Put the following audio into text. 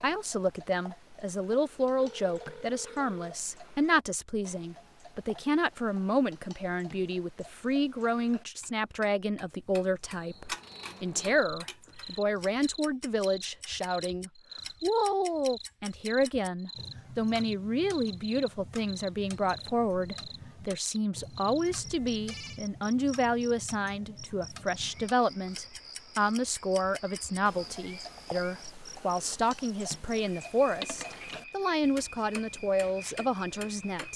I also look at them as a little floral joke that is harmless and not displeasing, but they cannot for a moment compare in beauty with the free-growing snapdragon of the older type. In terror, the boy ran toward the village, shouting, "Whoa!" And here again, though many really beautiful things are being brought forward, there seems always to be an undue value assigned to a fresh development on the score of its novelty. While stalking his prey in the forest, the lion was caught in the toils of a hunter's net.